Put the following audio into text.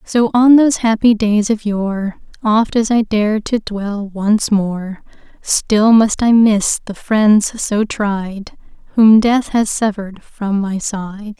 So on those happy days of yore, oft as I dared to dwell once more, still must I miss the friends so tried, whom death has severed from my side.